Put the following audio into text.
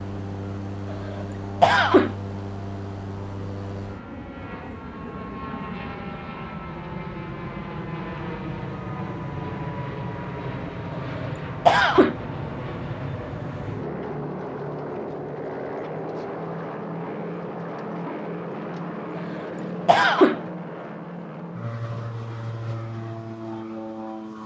(no speech)